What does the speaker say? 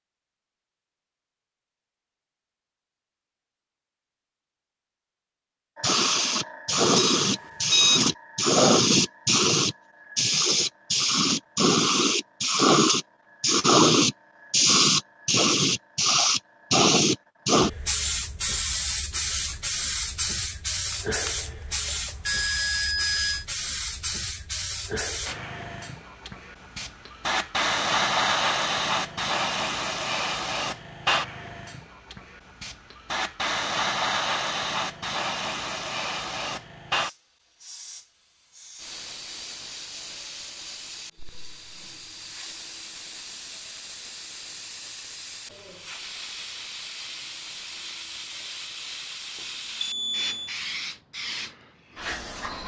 (no speech)